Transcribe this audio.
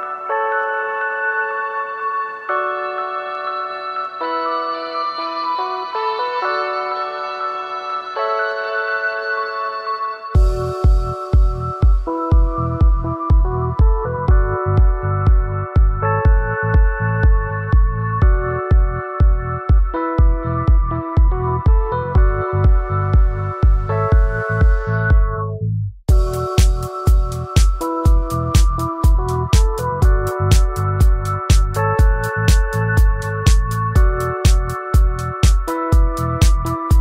(no speech)